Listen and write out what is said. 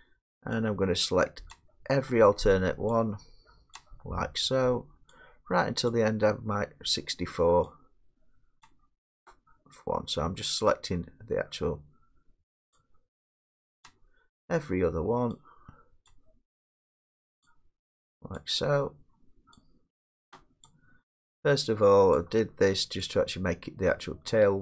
and I'm going to select every alternate one like so, right until the end of my 64 one. So I'm just selecting the actual every other one like so. First of all, I did this just to actually make it the actual tail